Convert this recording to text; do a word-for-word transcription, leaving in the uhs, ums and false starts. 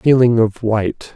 feeling of white.